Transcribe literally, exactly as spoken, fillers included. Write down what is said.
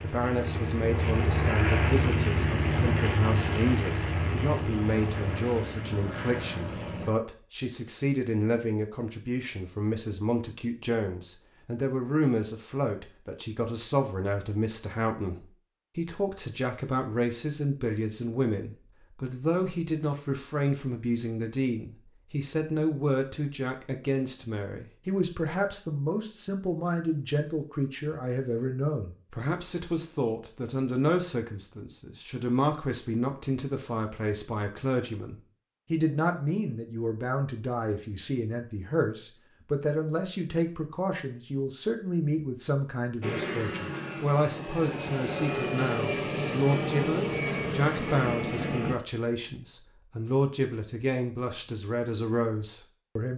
The Baroness was made to understand that visitors at a country house in England could not be made to endure such an infliction, but she succeeded in levying a contribution from Missus Montacute Jones, and there were rumours afloat that she got a sovereign out of Mister Houghton. He talked to Jack about races and billiards and women, but though he did not refrain from abusing the Dean, he said no word to Jack against Mary. He was perhaps the most simple-minded, gentle creature I have ever known. Perhaps it was thought that under no circumstances should a marquis be knocked into the fireplace by a clergyman. He did not mean that you are bound to die if you see an empty hearse, but that unless you take precautions you will certainly meet with some kind of misfortune. Well, I suppose it's no secret now. Lord Giblet? Jack bowed his congratulations, and Lord Giblet again blushed as red as a rose. For him